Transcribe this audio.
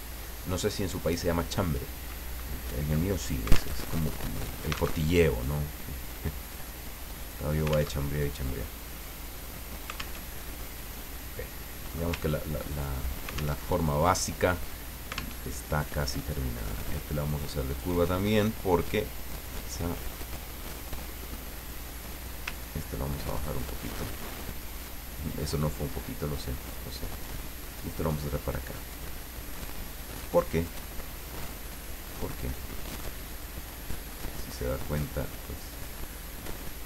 No sé si en su país se llama chambre. En el mío sí, es como el cotilleo, ¿no? Yo voy a chambrear y chambrear. Okay. Digamos que la forma básica está casi terminada. Este la vamos a hacer de curva también, porque este lo vamos a bajar un poquito. Eso no fue un poquito, lo sé. Este lo vamos a hacer para acá. ¿Por qué? Porque si se da cuenta, pues